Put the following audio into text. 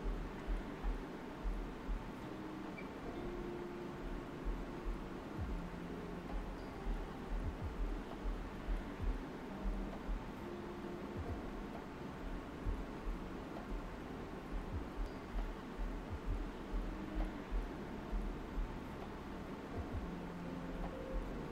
(no speech)